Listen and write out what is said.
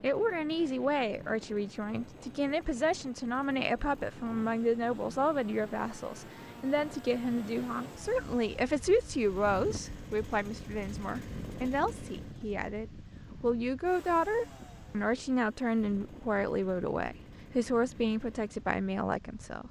It were an easy way, Archie rejoined, to gain a possession to nominate a puppet from among the nobles already your vassals, and then to get him to do harm. Certainly, if it suits you, Rose, replied Mr. Dinsmore. And Elsie, he added, will you go, daughter? And Archie now turned and quietly rode away, his horse being protected by a male like himself.